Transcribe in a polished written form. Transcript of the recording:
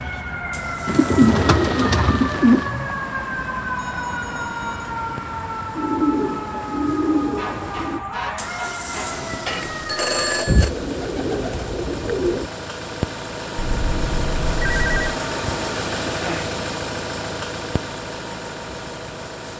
(no speech)